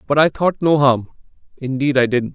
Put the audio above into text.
But I thought no harm. Indeed, I didn't.